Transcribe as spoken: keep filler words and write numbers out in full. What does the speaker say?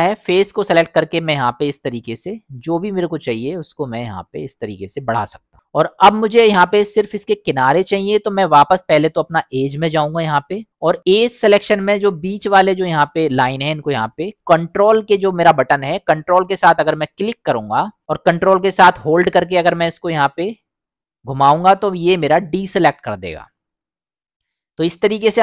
है फेस को सेलेक्ट करके मैं यहाँ पे इस तरीके से जो भी मेरे को चाहिए उसको मैं यहाँ पे इस तरीके से बढ़ा सकता हूँ। और अब मुझे यहाँ पे सिर्फ इसके किनारे चाहिए तो मैं वापस पहले तो अपना एज में जाऊंगा यहाँ पे और एज सिलेक्शन में जो बीच वाले जो यहाँ पे लाइन है इनको यहाँ पे कंट्रोल के जो मेरा बटन है कंट्रोल के साथ अगर मैं क्लिक करूंगा और कंट्रोल के साथ होल्ड करके अगर मैं इसको यहाँ पे घुमाऊंगा तो ये मेरा डी सेलेक्ट कर देगा। तो इस तरीके से